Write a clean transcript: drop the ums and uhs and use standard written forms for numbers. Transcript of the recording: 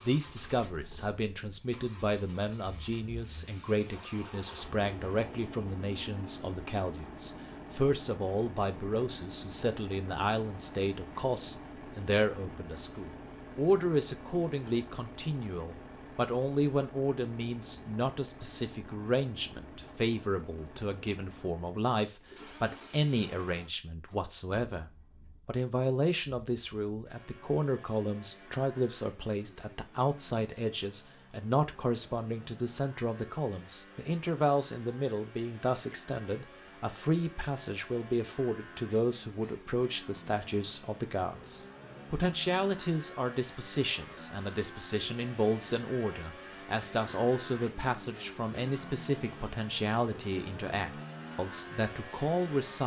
These discoveries have been transmitted by the men of genius and great acuteness who sprang directly from the nations of the Chaldeans, first of all by Berosus, who settled in the island state of Cos, and there opened a school. Order is accordingly continual, but only when order means not a specific arrangement favorable to a given form of life, but any arrangement whatsoever. But in violation of this rule, at the corner columns, triglyphs are placed at the outside edges and not corresponding to the center of the columns. The intervals in the middle being thus extended, a free passage will be afforded to those who would approach the statues of the gods. Potentialities are dispositions, and a disposition involves an order, as does also the passage from any specific potentiality into act. That to call result